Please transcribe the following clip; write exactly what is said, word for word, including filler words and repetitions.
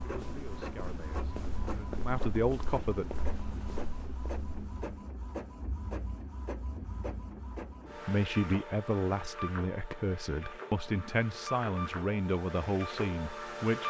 Leo Scarabaeus. I'm going to come out of the old coffer that may she be everlastingly accursed. Most intense silence reigned over the whole scene, which,